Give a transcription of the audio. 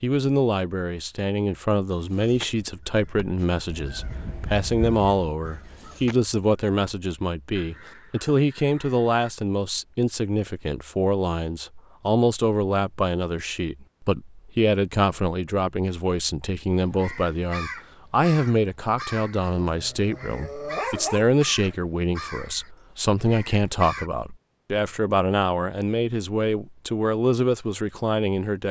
He was in the library, standing in front of those many sheets of typewritten messages, passing them all over, heedless of what their messages might be, until he came to the last and most insignificant 4 lines, almost overlapped by another sheet. "But," he added confidently, dropping his voice and taking them both by the arm, "I have made a cocktail down in my stateroom. It's there in the shaker waiting for us. Something I can't talk about." After about an hour, and made his way to where Elizabeth was reclining in her